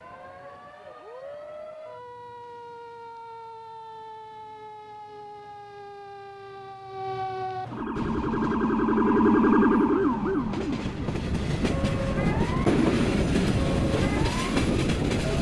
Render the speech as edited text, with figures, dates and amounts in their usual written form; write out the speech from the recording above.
(no speech)